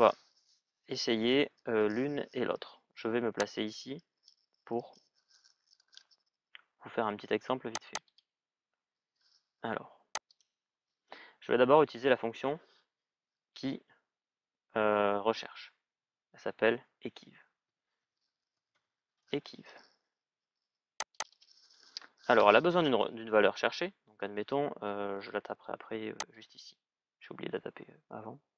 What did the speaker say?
va essayer l'une et l'autre. Je vais me placer ici pour vous faire un petit exemple vite fait. Alors, je vais d'abord utiliser la fonction qui recherche. Elle s'appelle equiv. Alors, elle a besoin d'une valeur cherchée. Donc, admettons, je la taperai après juste ici. J'ai oublié de la taper avant.